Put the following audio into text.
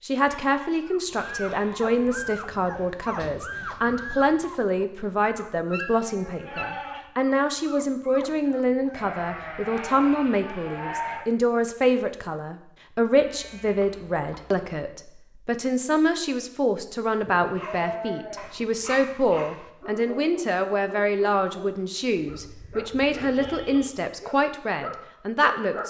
She had carefully constructed and joined the stiff cardboard covers and plentifully provided them with blotting paper. And now she was embroidering the linen cover with autumnal maple leaves in Dora's favourite colour, a rich, vivid red, delicate. But in summer she was forced to run about with bare feet. She was so poor, and in winter wear very large wooden shoes, which made her little insteps quite red, and that looked